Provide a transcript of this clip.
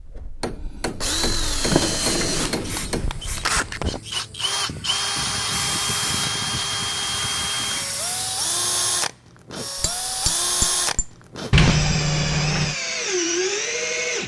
(no speech)